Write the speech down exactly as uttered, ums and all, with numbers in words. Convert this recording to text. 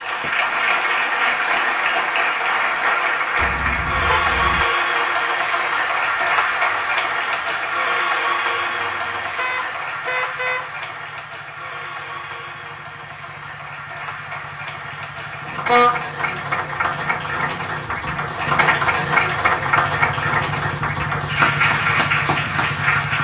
(no speech)